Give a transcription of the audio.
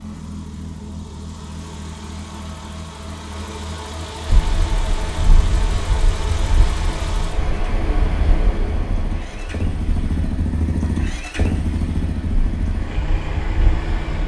(no speech)